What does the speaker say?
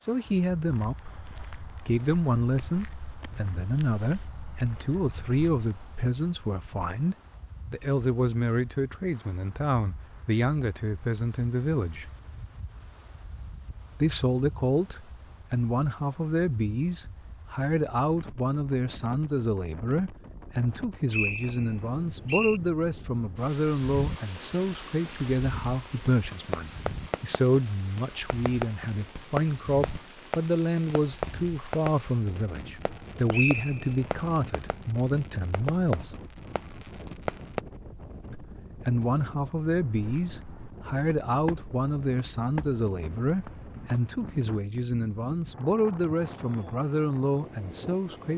So he had them up, gave them one lesson, and then another, and 2 or 3 of the peasants were fined. The elder was married to a tradesman in town, the younger to a peasant in the village. They sold the colt and one half of their bees, hired out one of their sons as a laborer, and took his wages in advance, borrowed the rest from a brother-in-law, and so scraped together half the purchase money. He sowed much wheat and had a fine crop, but the land was too far from the village. The wheat had to be carted more than 10 miles. And one half of their bees, hired out one of their sons as a laborer, and took his wages in advance, borrowed the rest from a brother-in-law, and so scraped